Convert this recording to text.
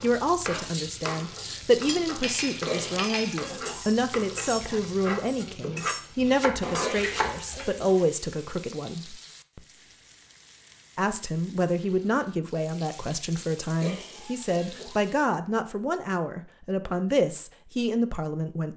You are also to understand that even in pursuit of this wrong idea, enough in itself to have ruined any king, he never took a straight course, but always took a crooked one. Asked him whether he would not give way on that question for a time, he said, by God, not for 1 hour, and upon this he and the Parliament went